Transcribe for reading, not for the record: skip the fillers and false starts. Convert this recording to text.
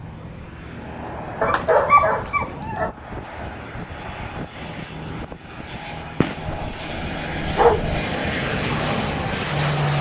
(no speech)